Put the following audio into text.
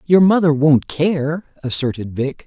Your mother won't care, asserted Vic.